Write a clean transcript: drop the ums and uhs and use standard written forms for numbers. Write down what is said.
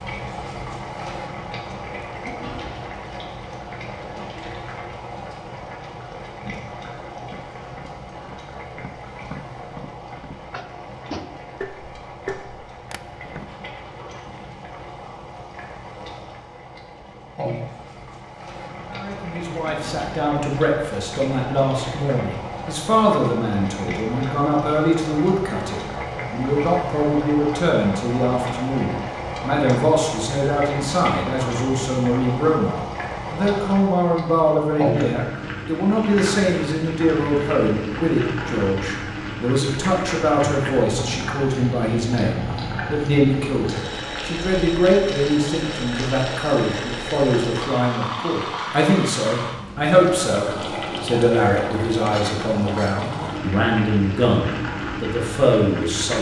His wife sat down to breakfast on that last morning. His father, the man told him, had gone up early to the woodcutting and would not probably return till the afternoon. Madame Voss was no doubt inside, as was also Marie Bromar. Though Colmar and Basle are very near, it will not be the same as in the dear old home, will it, George? There was a touch about her voice as she called him by his name that nearly killed him. She dreaded greatly any symptoms of that courage that follows the flying of thought. I think so. I hope so, said Alaric with his eyes upon the ground. Random gun, but the foe was so